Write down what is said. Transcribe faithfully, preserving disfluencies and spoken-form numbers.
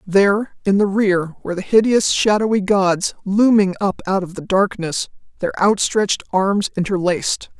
There, in the rear, were the hideous, shadowy gods looming up out of the darkness, their outstretched arms interlaced.